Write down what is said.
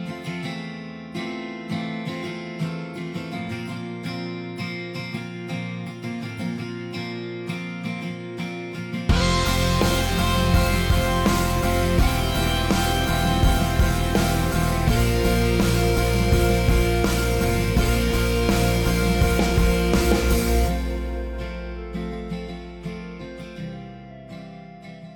(no speech)